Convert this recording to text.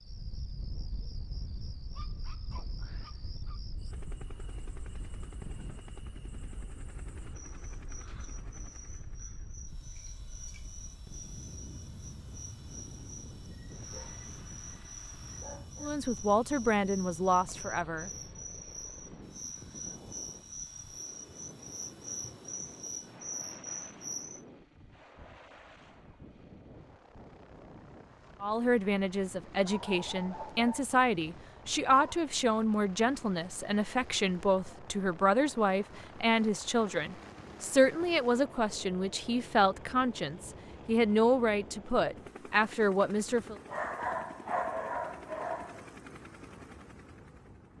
With Walter Brandon was lost forever. All her advantages of education and society, she ought to have shown more gentleness and affection both to her brother's wife and his children. Certainly it was a question which he felt conscience he had no right to put after what Mr.